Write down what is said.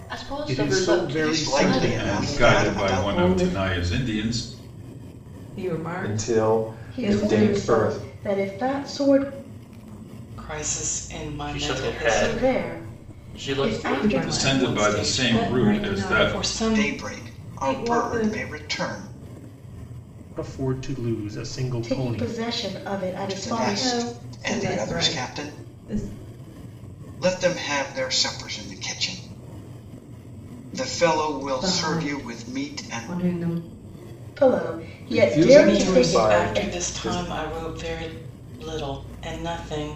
I suppose it is so very slightly guided by one of Tanaya's Indians. He remarked. Until his date's birth. That if that sword crisis in my mental head there, she looked descended by the same route as that. For some daybreak, our bird may return. Afford to lose a single pony. Take possession of it at its father's and the others, Captain. Let them have their suppers in the kitchen. The fellow will serve you with meat and pillow. Yet daring to take it after this time I wrote very little and nothing